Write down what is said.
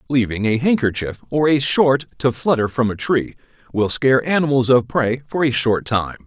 Leaving a handkerchief or a short to flutter from a tree will scare animals of prey for a short time.